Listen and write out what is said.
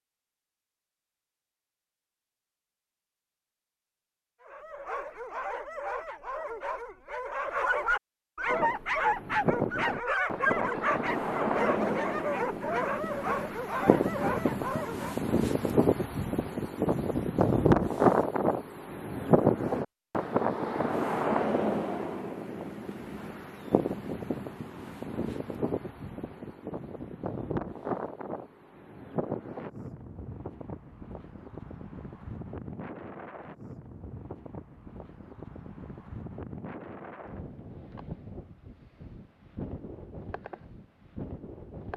(no speech)